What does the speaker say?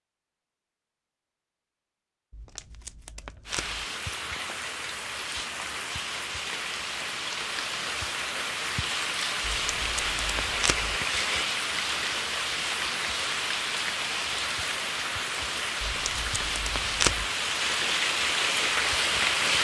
(no speech)